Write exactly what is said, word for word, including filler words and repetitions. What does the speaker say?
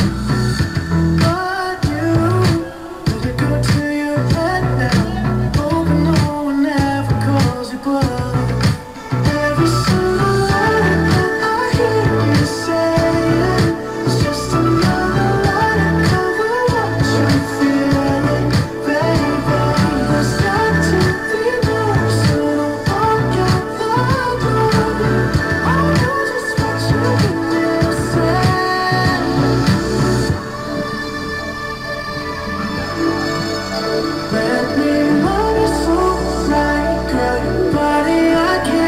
(no speech)